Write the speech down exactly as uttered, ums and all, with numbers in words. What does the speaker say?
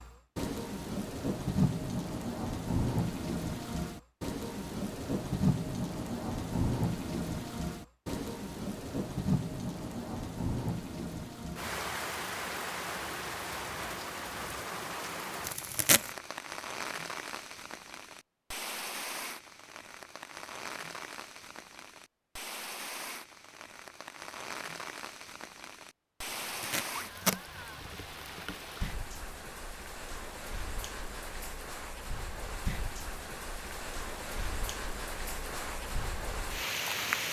(no speech)